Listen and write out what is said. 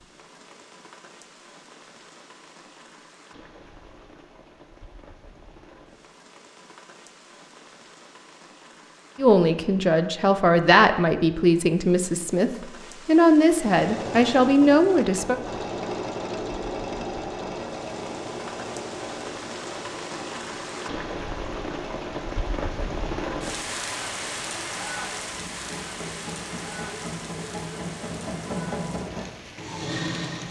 You only can judge how far that might be pleasing to Mrs. Smith, and on this head I shall be no more disposed.